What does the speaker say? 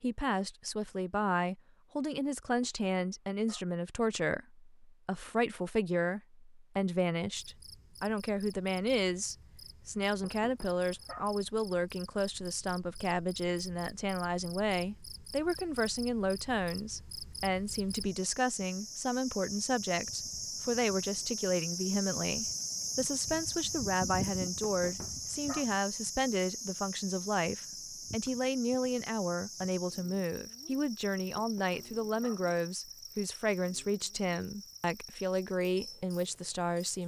He passed swiftly by, holding in his clenched hand an instrument of torture, a frightful figure, and vanished. I don't care who the man is. Snails and caterpillars always will lurk in close to the stump of cabbages in that tantalizing way. They were conversing in low tones, and seemed to be discussing some important subject, for they were gesticulating vehemently. The suspense which the rabbi had endured seemed to have suspended the functions of life, and he lay nearly an hour unable to move. He would journey all night through the lemon groves whose fragrance reached him, like filigree in which the stars seemed